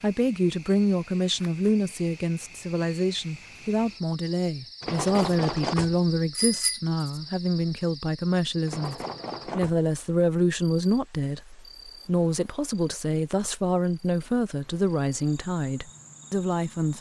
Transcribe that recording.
I beg you to bring your commission of lunacy against civilization without more delay. Les Arts no longer exist now, having been killed by commercialism. Nevertheless, the revolution was not dead, nor was it possible to say thus far and no further to the rising tide of life and